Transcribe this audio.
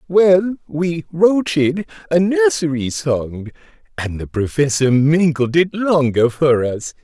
Well, we wrote it a nursery song, and the professor mingled it longer for us.